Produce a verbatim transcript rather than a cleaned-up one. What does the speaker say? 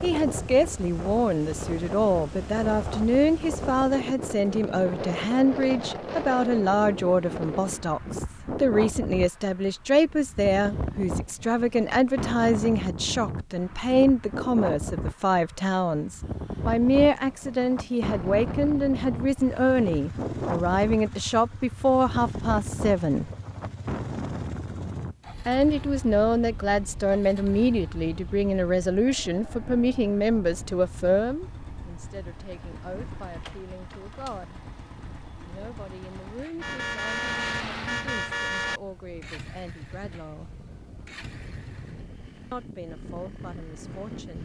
He had scarcely worn the suit at all, but that afternoon his father had sent him over to Hanbridge about a large order from Bostock's, the recently established drapers there, whose extravagant advertising had shocked and pained the commerce of the Five Towns. By mere accident he had wakened and had risen early, arriving at the shop before half past seven. And it was known that Gladstone meant immediately to bring in a resolution for permitting members to affirm, instead of taking oath by appealing to a god. Nobody in the room could have convinced that Mister Orgreave was anti-Bradlaugh. Not been a fault but a misfortune.